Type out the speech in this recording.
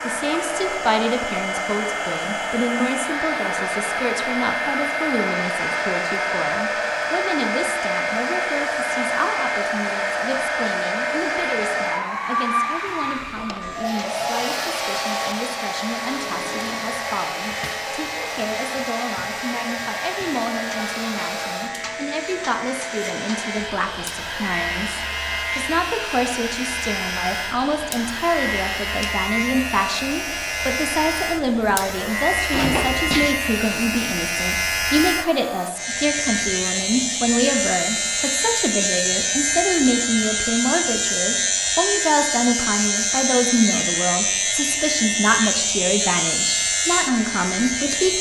The same stiff-bodied appearance holds good, but in more simple dresses the skirts were not quite as voluminous as heretofore. Women of this stamp, however, failed to seize all opportunities of exclaiming, in the bitterest manner, against every one upon whom even the slightest suspicion of indiscretion or unchastity has fallen, taking care as they go along to magnify every molehill into a mountain, and every thoughtless freedom into the blackest of crimes. Is not the course which you steer in life almost entirely directed by vanity and fashion? But besides the illiberality of thus treating such as may frequently be innocent, you may credit us, dear countrywoman, when we aver that such a behavior, instead of making you appear more virtuous, only draws down upon you, by those who know the world, suspicions not much to your advantage, not uncommon, which we